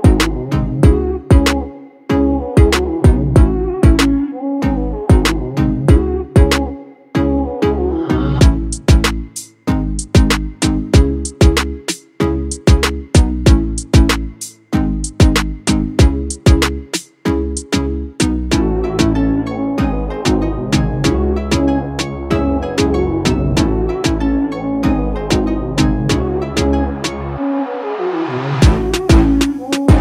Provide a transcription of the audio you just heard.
(no speech)